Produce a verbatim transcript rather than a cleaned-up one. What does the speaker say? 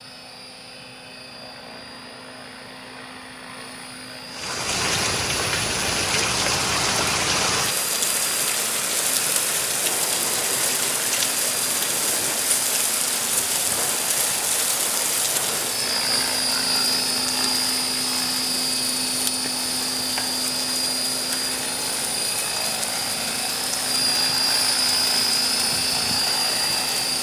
(no speech)